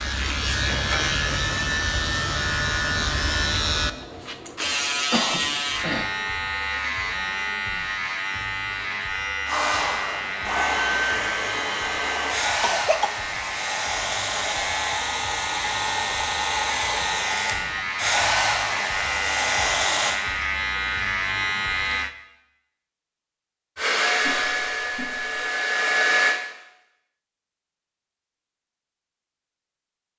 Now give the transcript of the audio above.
(no speech)